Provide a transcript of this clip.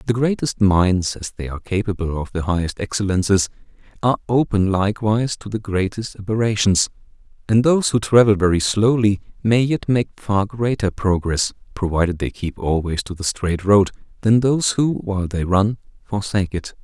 The greatest minds, as they are capable of the highest excellences, are open likewise to the greatest aberrations, and those who travel very slowly may yet make far greater progress, provided they keep always to the straight road, than those who, while they run, forsake it.